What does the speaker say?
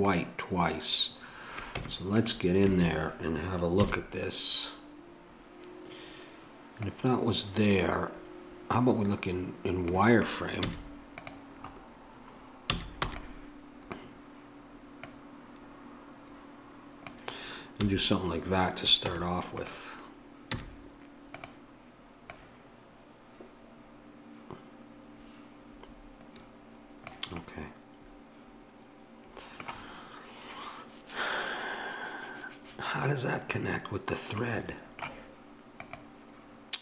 white twice. So let's get in there and have a look at this. And if that was there, how about we look in wireframe? And do something like that to start off with. Okay. How does that connect with the thread?